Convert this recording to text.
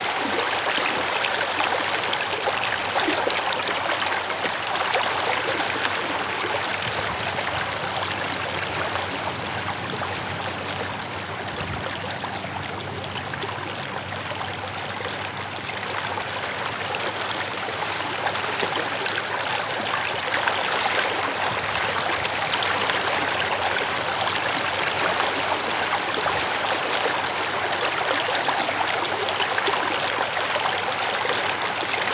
(no speech)